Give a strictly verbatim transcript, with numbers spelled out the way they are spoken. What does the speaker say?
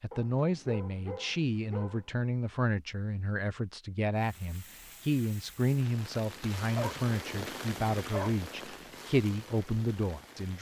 At the noise they made, she in overturning the furniture in her efforts to get at him, he in screening himself behind the furniture to keep out of her reach, Kitty opened the door and